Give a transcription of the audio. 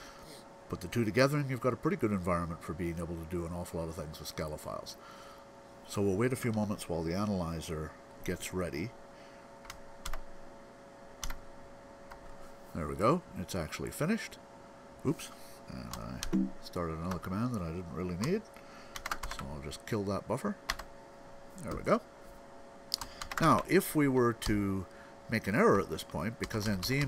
Put the two together and you've got a pretty good environment for being able to do an awful lot of things with Scala files. So we'll wait a few moments while the analyzer gets ready. There we go. It's actually finished. Oops. And I started another command that I didn't really need. So I'll just kill that buffer. There we go. Now, if we were to make an error at this point, because Enzyme